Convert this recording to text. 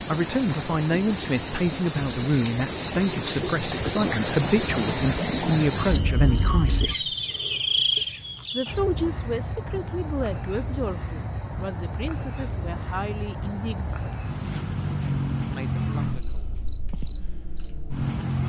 I returned to find Nayland Smith pacing about the room in that state of suppressed excitement habitual to him on the approach of any crisis. The soldiers were secretly glad to observe this, but the princesses were highly indignant. Made them